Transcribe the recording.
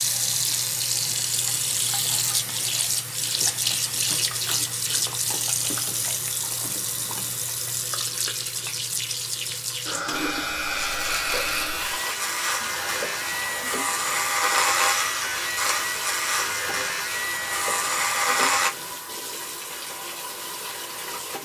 (no speech)